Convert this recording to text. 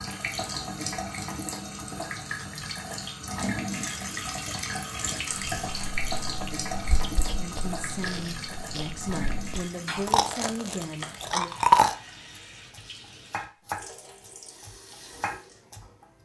Next night, when the birds sang again,